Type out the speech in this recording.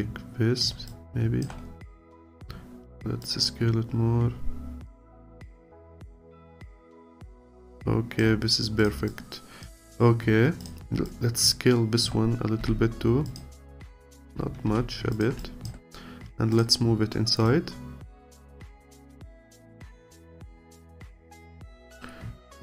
wisp, maybe. Let's scale it more. Okay, this is perfect. Okay, let's scale this one a little bit too. Not much, a bit. And let's move it inside.